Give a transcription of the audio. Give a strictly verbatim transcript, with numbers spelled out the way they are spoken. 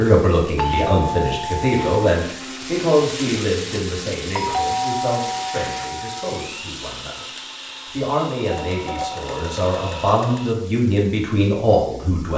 overlooking the unfinished cathedral, and because we lived in the same neighborhood, we felt friendly disposed to one another. The Army and Navy stores are a bond of union between all who dwell